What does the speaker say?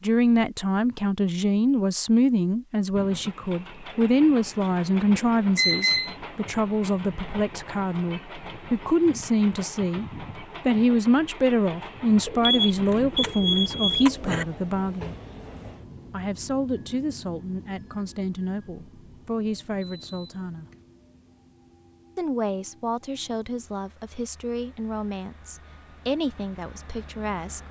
During that time Countess Jeanne was smoothing as well as she could, with endless lies and contrivances, the troubles of the perplexed cardinal, who couldn't seem to see that he was much better off in spite of his loyal performance of his part of the bargain. I have sold it to the Sultan at Constantinople for his favourite sultana. In ways Walter showed his love of history and romance. Anything that was picturesque